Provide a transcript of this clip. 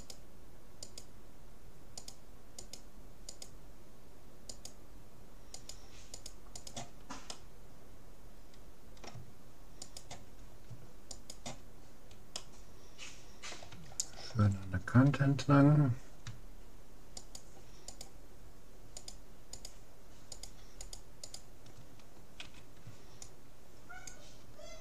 Schön an der Kante entlang.